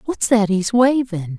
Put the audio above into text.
What's that he's waving?